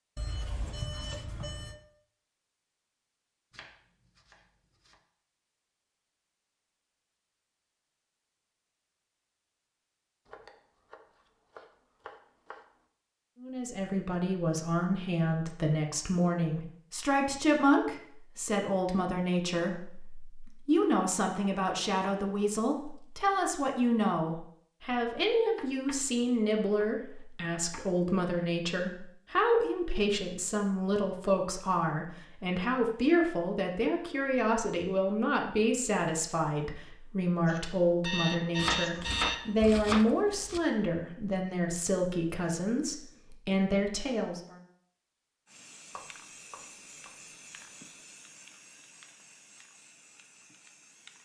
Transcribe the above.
As soon as everybody was on hand the next morning, "Striped Chipmunk," said Old Mother Nature, "you know something about Shadow the Weasel. Tell us what you know." "Have any of you seen Nibbler?" asked Old Mother Nature. "How impatient some little folks are, and how fearful that their curiosity will not be satisfied," remarked Old Mother Nature. "They are more slender than their silky cousins, and their tails are..."